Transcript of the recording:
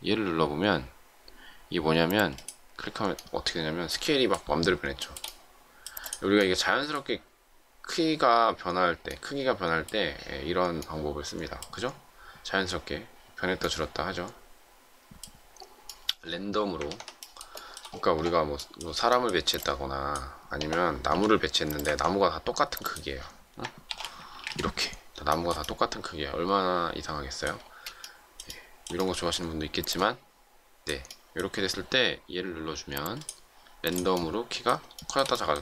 얘를 눌러보면 이게 뭐냐면 클릭하면 어떻게 되냐면 스케일이 막 맘대로 변했죠. 우리가 이게 자연스럽게 크기가 변할 때 이런 방법을 씁니다. 그죠? 자연스럽게 변했다 줄었다 하죠. 랜덤으로. 그러니까 우리가 뭐 사람을 배치했다거나 아니면 나무를 배치했는데 나무가 다 똑같은 크기예요. 이렇게 나무가 다 똑같은 크기예요. 얼마나 이상하겠어요? 이런 거 좋아하시는 분도 있겠지만, 네, 이렇게 됐을 때 얘를 눌러주면 랜덤으로 키가 커졌다 작아졌다